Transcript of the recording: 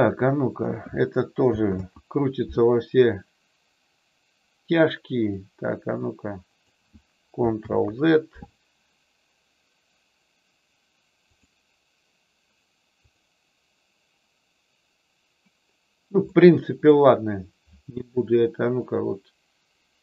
Так, а ну-ка, это тоже крутится во все тяжкие. Так, а ну-ка, Ctrl-Z. Ну, в принципе, ладно. Не буду это, а ну-ка, вот